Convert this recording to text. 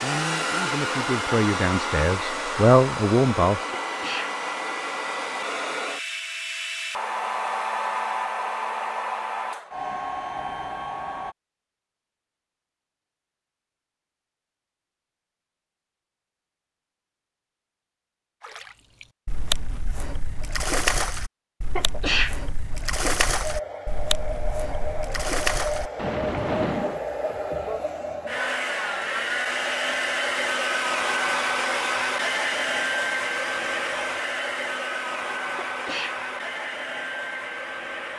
Even if we did throw you downstairs, well, a warm bath.